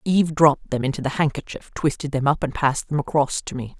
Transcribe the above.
Eve dropped them into the handkerchief, twisted them up, and passed them across to me.